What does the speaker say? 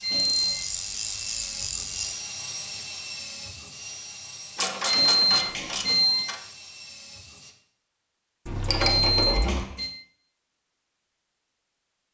(no speech)